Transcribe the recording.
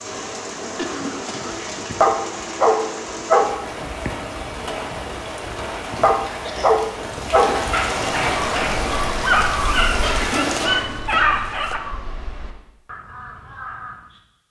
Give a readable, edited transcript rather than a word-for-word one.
(no speech)